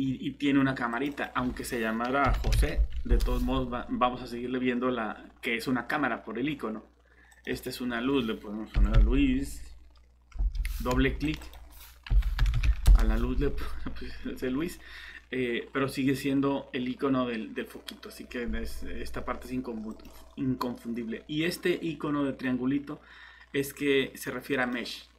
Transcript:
y tiene una camarita. Aunque se llamara José, de todos modos vamos a seguirle viendo que es una cámara por el icono. Esta es una luz, le podemos poner a Luis. Doble clic. A la luz le ponemos Luis. Pero sigue siendo el icono del foquito, así que esta parte es inconfundible. Y este icono de triangulito es que se refiere a mesh.